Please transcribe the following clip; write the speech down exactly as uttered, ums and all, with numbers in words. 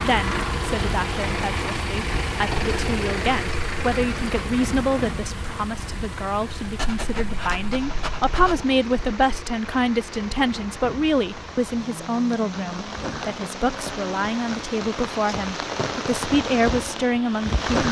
Then, said the doctor impetuously, I put it to you again, whether you think it reasonable that this promise to the girl should be considered binding? A promise made with the best and kindest intentions, but really was in his own little room, that his books were lying on the table before him, that the sweet air was stirring among the creeping